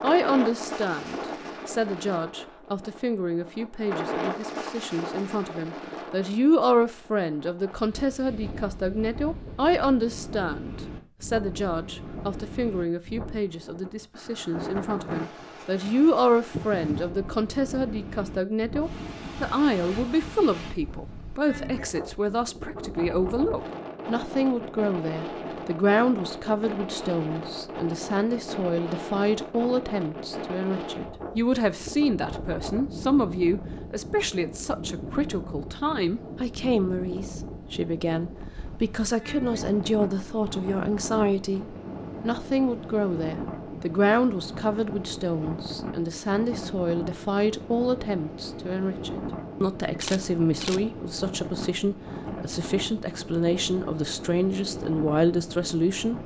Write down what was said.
"I understand," said the judge, after fingering a few pages of the dispositions in front of him, "that you are a friend of the Contessa di Castagneto?" "I understand," said the judge, after fingering a few pages of the dispositions in front of him, "that you are a friend of the Contessa di Castagneto?" The aisle would be full of people. Both exits were thus practically overlooked. Nothing would grow there. The ground was covered with stones, and the sandy soil defied all attempts to enrich it. "You would have seen that person, some of you, especially at such a critical time." "I came, Maurice," she began, "because I could not endure the thought of your anxiety." Nothing would grow there. The ground was covered with stones, and the sandy soil defied all attempts to enrich it. Not the excessive misery of such a position a sufficient explanation of the strangest and wildest resolution?